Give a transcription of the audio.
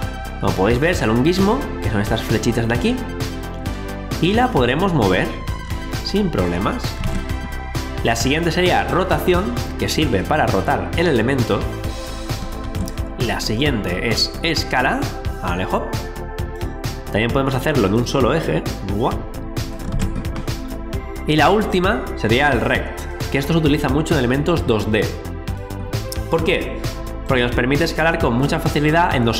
Como podéis ver, sale un gizmo, que son estas flechitas de aquí, y la podremos mover sin problemas. La siguiente sería rotación, que sirve para rotar el elemento. La siguiente es escala, vale, hop. También podemos hacerlo en un solo eje. Y la última sería el rect, que esto se utiliza mucho en elementos 2D. ¿Por qué? Porque nos permite escalar con mucha facilidad en 2